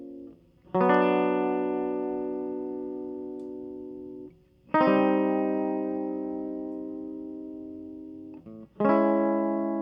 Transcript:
(no speech)